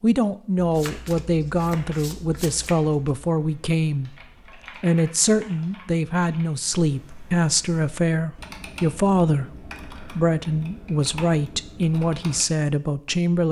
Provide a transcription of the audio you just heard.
We don't know what they've gone through with this fellow before we came, and it's certain they've had no sleep. Castor Affair. Your father, Breton, was right in what he said about Chamberlain